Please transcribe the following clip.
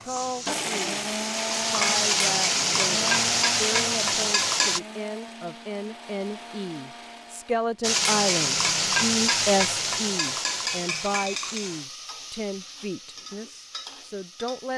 Call to the end of NNE, Skeleton Island, ESE, and by E, 10 feet. So don't let